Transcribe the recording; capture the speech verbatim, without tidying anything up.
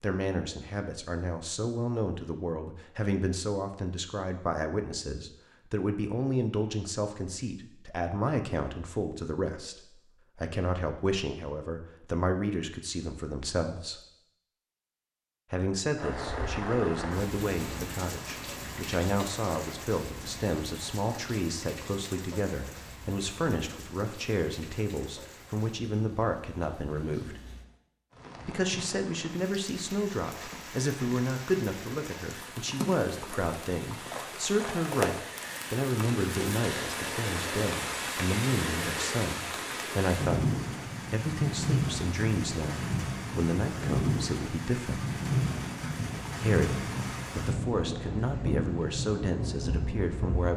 Their manners and habits are now so well known to the world, having been so often described by eyewitnesses, that it would be only indulging self-conceit to add my account in full to the rest. I cannot help wishing, however, that my readers could see them for themselves. Having said this, she rose and led the way to the cottage, which I now saw was built of the stems of small trees set closely together, and was furnished with rough chairs and tables from which even the bark had not been removed. Because she said we should never see Snowdrop, as if we were not good enough to look at her, and she was, the proud thing, served her right. Then I remembered the night as the clearest day, and the moon and the sun. Then I thought, everything sleeps and dreams now. When the night comes, it will be different. Harry, but the forest could not be everywhere so dense as it appeared from where I